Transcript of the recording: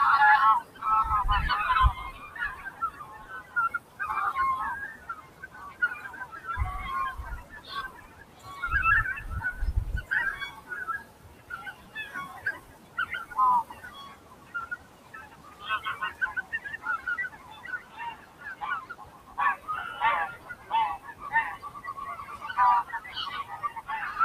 (no speech)